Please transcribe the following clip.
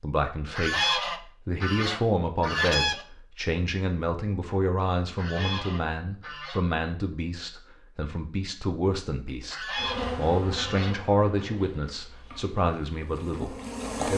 The blackened face, the hideous form upon the bed, changing and melting before your eyes from woman to man, from man to beast, then from beast to worse than beast. All this strange horror that you witness surprises me but little.